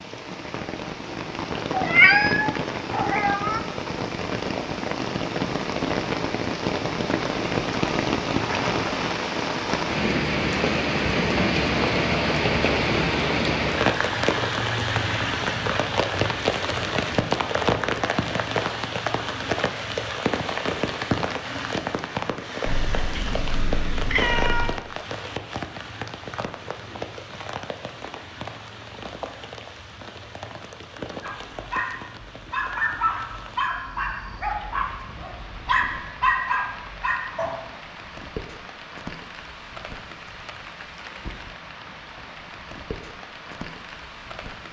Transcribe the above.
(no speech)